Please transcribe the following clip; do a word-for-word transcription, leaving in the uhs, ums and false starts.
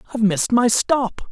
I've missed my stop.